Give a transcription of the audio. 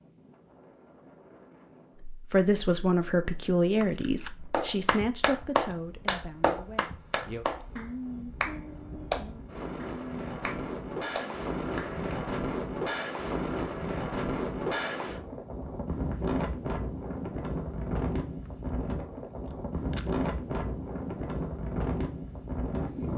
For this was one of her peculiarities. She snatched up the toad and bounded away. Yep.